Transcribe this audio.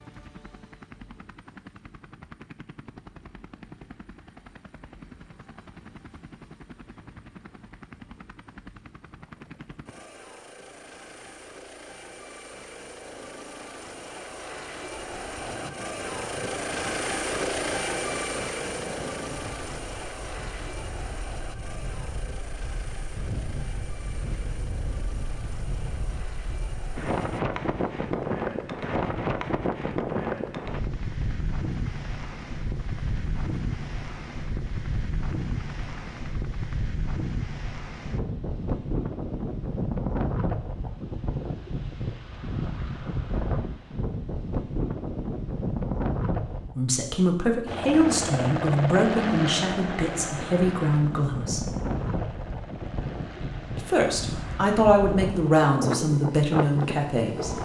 Set came a perfect hailstorm of broken and shattered bits of heavy ground glass. At first, I thought I would make the rounds of some of the better-known cafes.